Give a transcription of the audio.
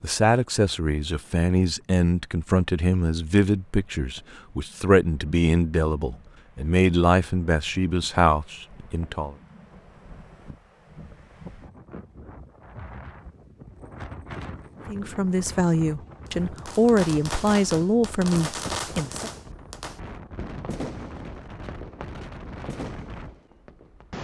The sad accessories of Fanny's end confronted him as vivid pictures which threatened to be indelible and made life in Bathsheba's house intolerable. From this value already implies a law for me.